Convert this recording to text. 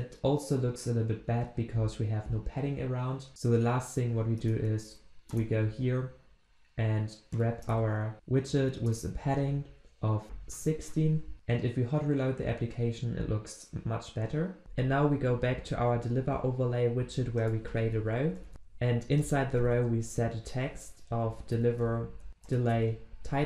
It also looks a little bit bad because we have no padding around. So the last thing what we do is we go here and wrap our widget with a padding of 16. And if we hot reload the application, it looks much better. And now we go back to our deliver overlay widget where we create a row. And inside the row, we set a text of deliver delay